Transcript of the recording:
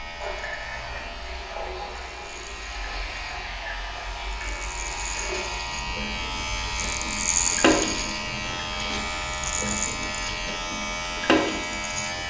(no speech)